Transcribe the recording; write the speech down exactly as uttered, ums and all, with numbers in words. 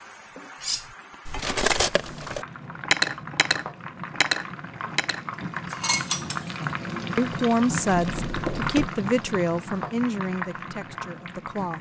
Lukewarm suds to keep the vitriol from injuring the texture of the cloth.